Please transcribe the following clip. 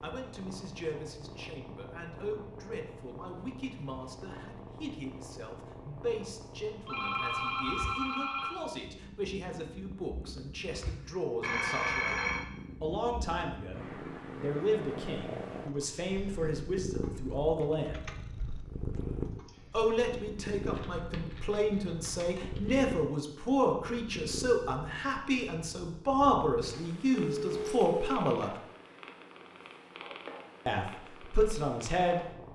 I went to Mrs. Jervis's chamber, and oh dreadful, my wicked master had hid himself, base gentleman as he is, in her closet, where she has a few books and chest of drawers and such like. A long time ago, there lived a king who was famed for his wisdom through all the land. Oh, let me take up my complaint and say, never was poor creature so unhappy and so barbarously used as poor Pamela. Puts it on his head,